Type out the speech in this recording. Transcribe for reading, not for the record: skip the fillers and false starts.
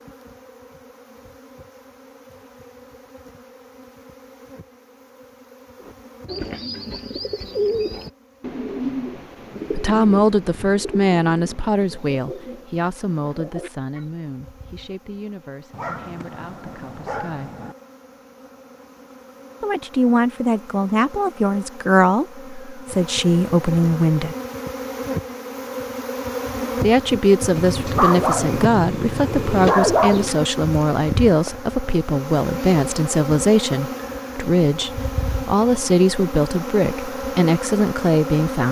Ptah molded the first man on his potter's wheel. He also molded the sun and moon. He shaped the universe and hammered out the copper sky. How much do you want for that gold apple of yours, girl? Said she, opening the window. The attributes of this beneficent god reflect the progress and the social and moral ideals of a people well advanced in civilization. Dridge. All the cities were built of brick, and excellent clay being found